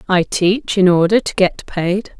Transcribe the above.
I teach in order to get paid.